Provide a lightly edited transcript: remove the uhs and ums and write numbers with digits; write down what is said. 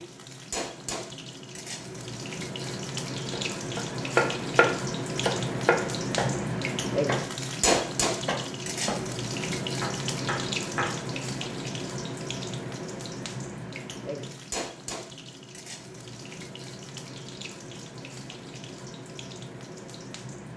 (no speech)